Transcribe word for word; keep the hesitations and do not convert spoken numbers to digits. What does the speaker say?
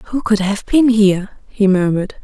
"Who could have been here?" he murmured.